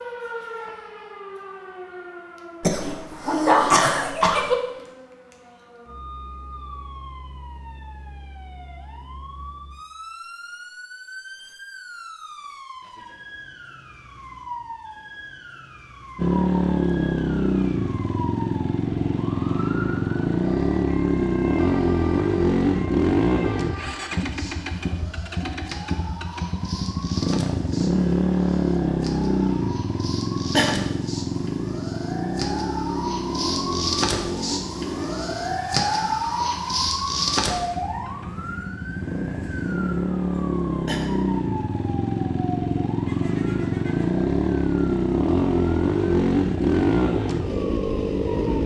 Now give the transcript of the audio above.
(no speech)